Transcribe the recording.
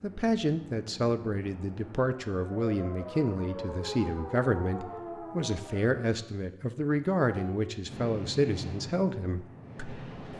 The pageant that celebrated the departure of William McKinley to the seat of government was a fair estimate of the regard in which his fellow citizens held him.